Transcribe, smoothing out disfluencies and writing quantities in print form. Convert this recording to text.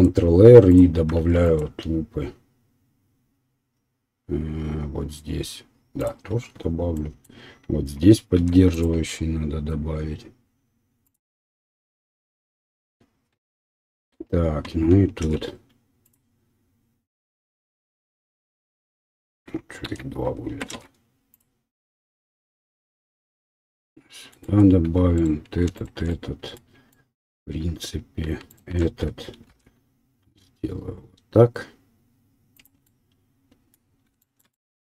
Ctrl-R и добавляю от лупы. Вот здесь. Да, тоже добавлю. Вот здесь поддерживающий надо добавить. Так, ну и тут. Чуть 2 будет. Сюда добавим этот. В принципе, этот сделаю вот так.